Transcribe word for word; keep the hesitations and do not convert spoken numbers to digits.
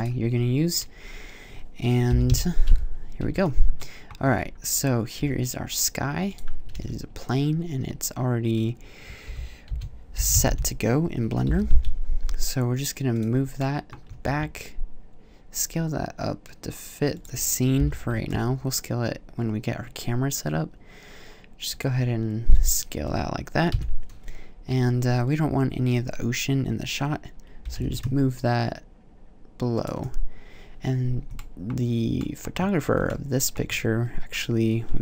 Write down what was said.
you're going to use. And here we go. Alright, so here is our sky. It is a plane and it's already set to go in Blender. So we're just going to move that back, scale that up to fit the scene for right now. We'll scale it when we get our camera set up. Just go ahead and scale that like that. And uh, we don't want any of the ocean in the shot, so just move that below. And the photographer of this picture actually